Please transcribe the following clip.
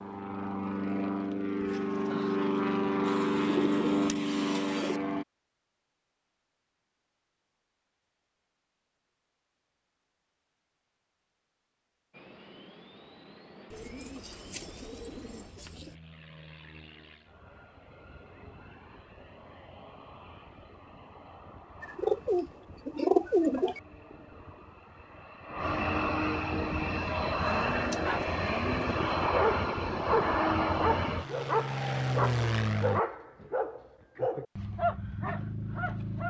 (no speech)